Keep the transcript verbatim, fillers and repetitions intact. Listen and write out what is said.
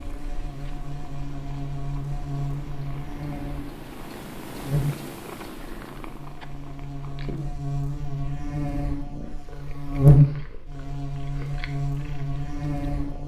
(no speech)